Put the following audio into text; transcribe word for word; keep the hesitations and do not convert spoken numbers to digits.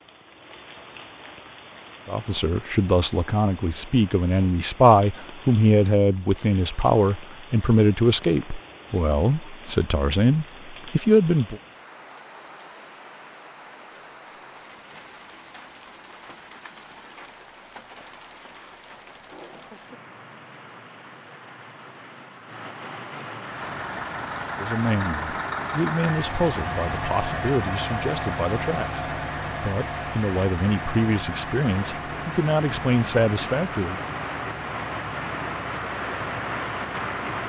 The officer should thus laconically speak of an enemy spy whom he had had within his power and permitted to escape. "Well," said Tarzan, "if you had been born as a man, the ape-man was puzzled by the possibilities suggested by the tracks, but in the light of any previous experience he could not explain satisfactorily